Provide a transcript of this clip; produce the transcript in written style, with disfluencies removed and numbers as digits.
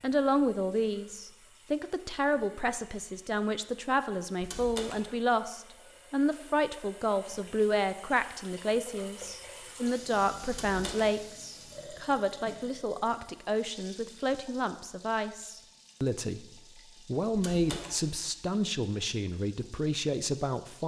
And along with all these, think of the terrible precipices down which the travellers may fall and be lost, and the frightful gulfs of blue air cracked in the glaciers, in the dark, profound lakes, covered like little Arctic oceans with floating lumps of ice. Well-made, substantial machinery depreciates about